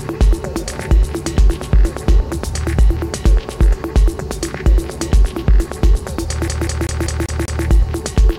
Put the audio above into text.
(no speech)